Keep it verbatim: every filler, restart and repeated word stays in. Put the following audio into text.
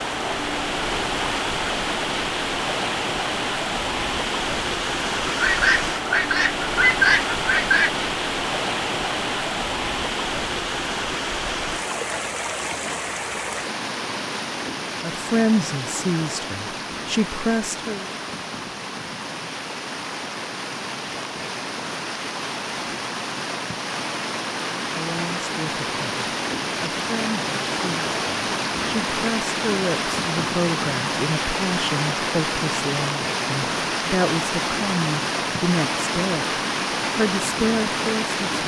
A frenzy seized her. She pressed her. Alas, difficult. A frenzy seized her. She pressed her lips to the photograph in a passion of hopeless love. That was to come the next day. Her despair forced its